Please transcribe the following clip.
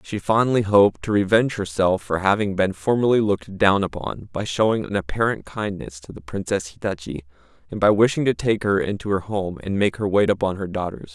She fondly hoped to revenge herself for having been formerly looked down upon by showing an apparent kindness to the Princess Hitachi, and by wishing to take her into her home and make her wait upon her daughters.